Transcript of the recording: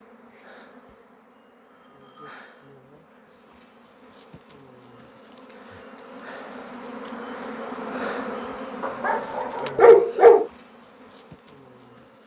(no speech)